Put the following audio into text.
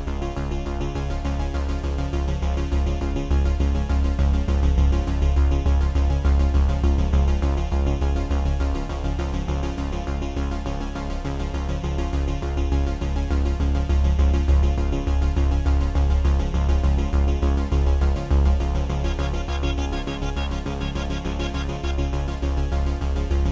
(no speech)